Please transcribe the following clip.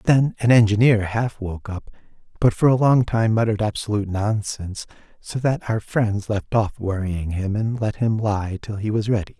Then an engineer half woke up, but for a long time muttered absolute nonsense, so that our friends left off worrying him and let him lie till he was ready.